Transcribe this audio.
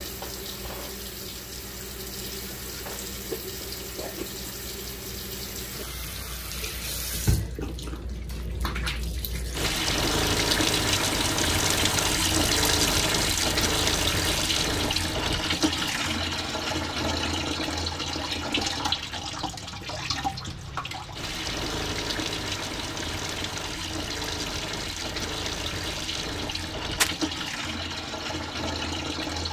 (no speech)